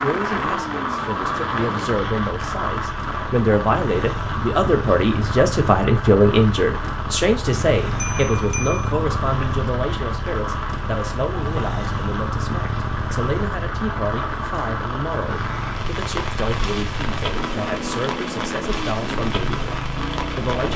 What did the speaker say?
Rules and customs will be strictly observed on both sides. When they're violated, the other party is justified in feeling injured. Strange to say, it was with no corresponding jubilation of spirits that I slowly realized the momentous fact. Selena had a tea party for 5 on the morrow. To the chick don't really please it, that had served her successive dolls from day 1. Jubilation